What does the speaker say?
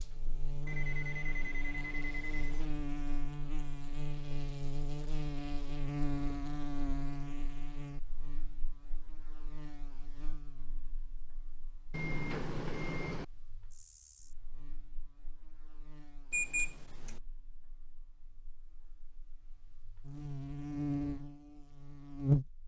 (no speech)